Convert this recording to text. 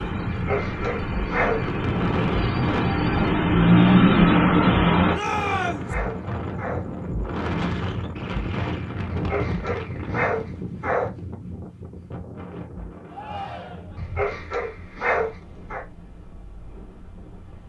(no speech)